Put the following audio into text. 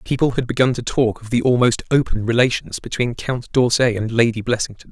People had begun to talk of the almost open relations between Count d'Orsay and Lady Blessington.